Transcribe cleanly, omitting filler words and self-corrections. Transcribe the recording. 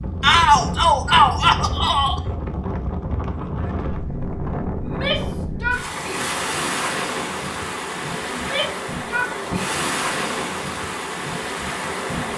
Ow! Ow! Ow! Ow! Mr. P!